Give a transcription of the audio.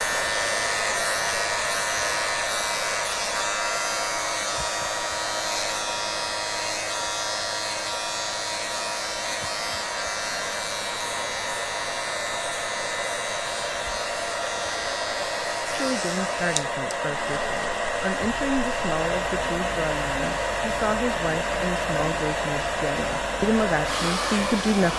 Getting started from its first distance. On entering the smaller of the two drawing rooms, he saw his wife and a small gray-haired piano. Madame Blavatsky, who could do nothing